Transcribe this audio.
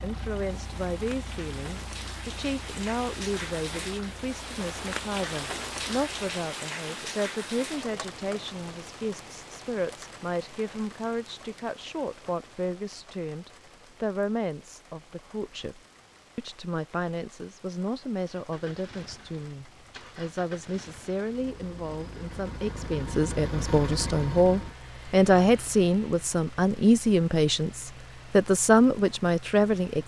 Influenced by these feelings, the chief, now Ludovisi, increased in his MacIver, not without the hope that the present agitation of his guest's spirits might give him courage to cut short what Fergus termed the romance of the courtship. To my finances was not a matter of indifference to me, as I was necessarily involved in some expenses at Osbaldistone Hall, and I had seen with some uneasy impatience that the sum which my travelling